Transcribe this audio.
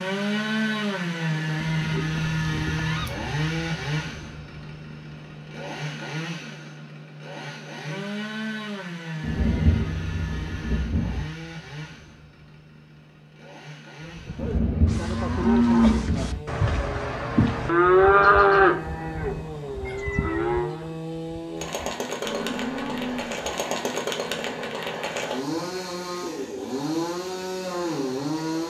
(no speech)